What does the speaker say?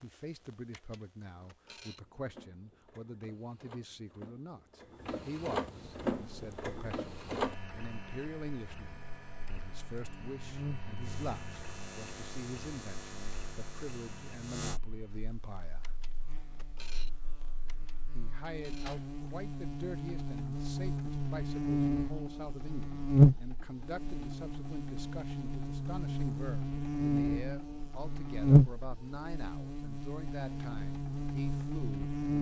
He faced the British public now with the question whether they wanted his secret or not. He was, he said perpetually, an Imperial Englishman, and his first wish and his last was to see his invention the privilege and monopoly of the Empire. He hired out quite the dirtiest and safest bicycles in the whole south of England, and conducted the subsequent discussions with astonishing verve in the air altogether for about 9 hours, and during that time he flew